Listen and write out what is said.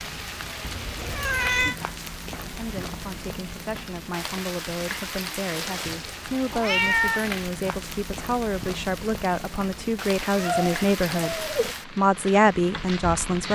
Attendant, upon taking possession of my humble abode, has been very heavy. New abode, Mr. Burning was able to keep a tolerably sharp lookout upon the two great houses in his neighborhood, Maudsley Abbey and Jocelyn's